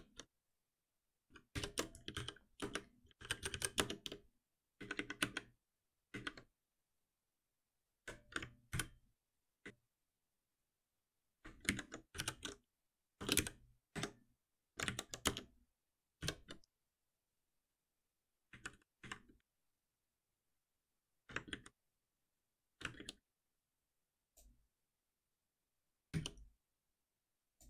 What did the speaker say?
(no speech)